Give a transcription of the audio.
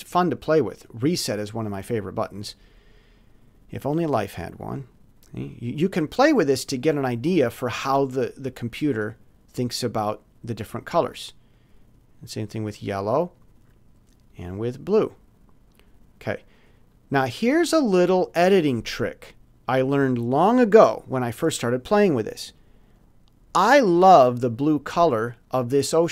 fun to play with. Reset is one of my favorite buttons. If only life had one. You can play with this to get an idea for how the computer thinks about the different colors. And same thing with yellow and with blue. Okay. Now here's a little editing trick I learned long ago when I first started playing with this. I love the blue color of this ocean.